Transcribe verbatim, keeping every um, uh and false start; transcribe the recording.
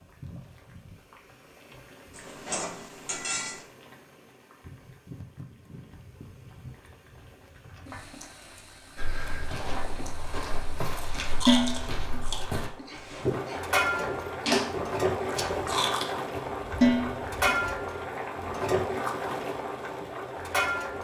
(no speech)